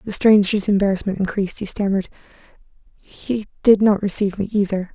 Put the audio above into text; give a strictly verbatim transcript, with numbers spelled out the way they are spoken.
The stranger's embarrassment increased. He stammered, "He did not receive me either."